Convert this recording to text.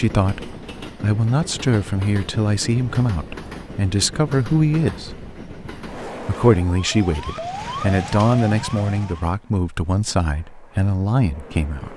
She thought, "I will not stir from here till I see him come out and discover who he is." Accordingly, she waited, and at dawn the next morning the rock moved to one side and a lion came out.